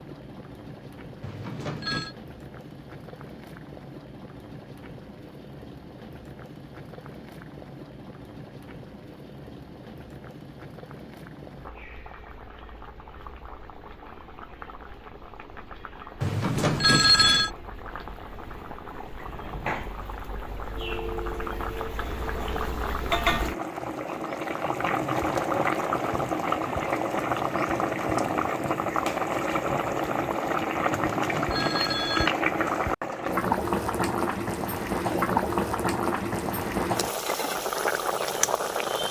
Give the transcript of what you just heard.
(no speech)